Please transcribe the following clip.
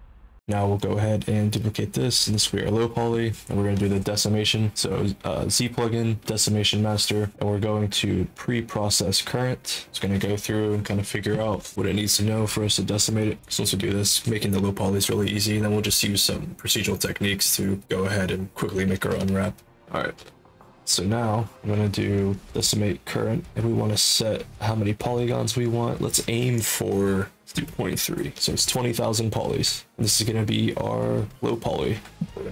Now we'll go ahead and duplicate this, and this will be our low poly, and we're going to do the decimation. So Z plugin, decimation master, and we're going to pre-process current. It's going to go through and kind of figure out what it needs to know for us to decimate it. So once we do this, making the low poly is really easy, and then we'll just use some procedural techniques to go ahead and quickly make our unwrap. All right. So now I'm going to do decimate current, and we want to set how many polygons we want. Let's aim for, let's do 0.3. So it's 20,000 polys. And this is going to be our low poly.